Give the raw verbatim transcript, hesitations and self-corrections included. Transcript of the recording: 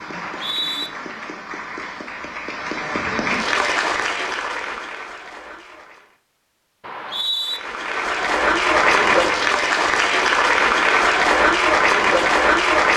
(no speech)